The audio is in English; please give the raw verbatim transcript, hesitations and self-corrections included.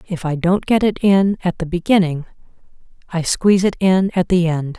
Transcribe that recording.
If I don't get it in at the beginning, I squeeze it in at the end.